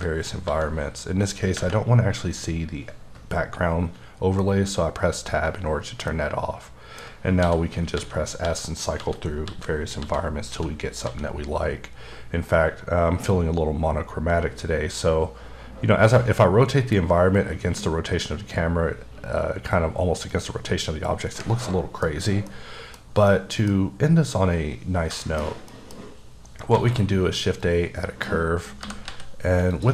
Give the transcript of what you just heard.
various environments. In this case, I don't want to actually see the background overlay, so I press tab in order to turn that off. And now we can just press S and cycle through various environments till we get something that we like. In fact, I'm feeling a little monochromatic today, so if I rotate the environment against the rotation of the camera, kind of almost against the rotation of the objects, it looks a little crazy. But to end this on a nice note, what we can do is Shift A, add a curve, and with